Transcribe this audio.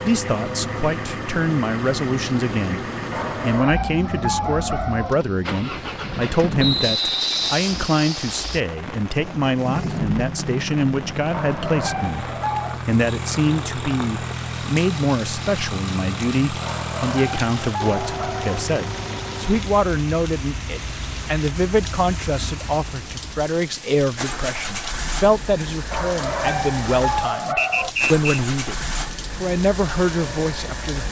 These thoughts quite turned my resolutions again, and when I came to discourse with my brother again, I told him that I inclined to stay and take my lot in that station in which God had placed me, and that it seemed to be made more especially my duty on the account of what I have said. Sweetwater noted it, and the vivid contrast it offered to Frederick's air of depression, felt that his return had been well timed. Glenwen waited, for I never heard her voice after the